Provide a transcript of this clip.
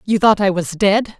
You thought I was dead?